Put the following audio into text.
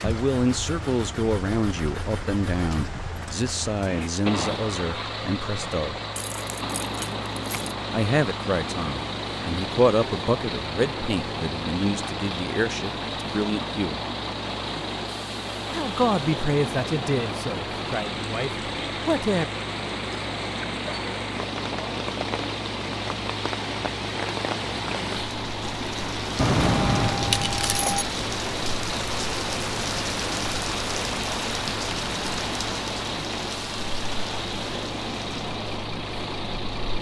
I will in circles go around you, up and down, this side, then the other, and presto. I have it, cried Tommy, and he caught up a bucket of red paint that had been used to give the airship its brilliant hue. Oh, God be praised that it did so, cried his wife. What a...